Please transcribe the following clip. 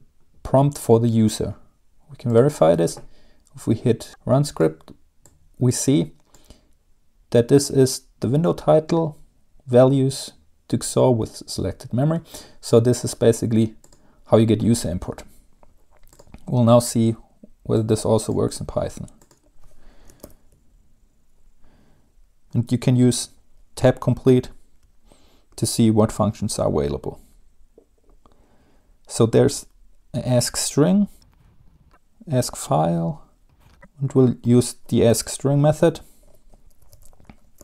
prompt for the user. We can verify this. If we hit run script, we see that this is the window title, values to XOR with selected memory. So this is basically how you get user input. We'll now see whether this also works in Python. And you can use tab complete to see what functions are available. So there's an ask string, ask file, and we'll use the ask string method.